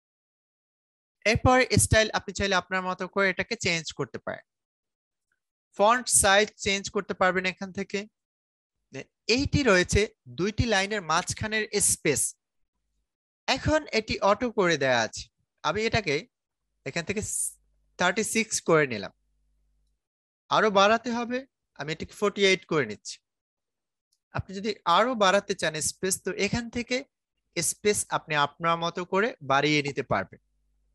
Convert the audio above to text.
এরপর স্টাইল আপনি চাইলে আপনার মতো করে এটাকে চেঞ্জ করতে পারেন। ফন্ট সাইজ চেঞ্জ করতে পারবেন এখান থেকে। এইটি রয়েছে দুইটি লাইনের মাঝখানের স্পেস। এখন এটি অটো করে দেয়া আছে, আমি এটাকে এখান থেকে 36 করে নিলাম, আরো বাড়াতে হবে, আমি এটাকে 48 করে নিচ্ছি। আপনি যদি আরো বাড়াতে চান স্পেস, তো এখান থেকে স্পেস আপনি আপনার মতো করে বাড়িয়ে নিতে পারবেন।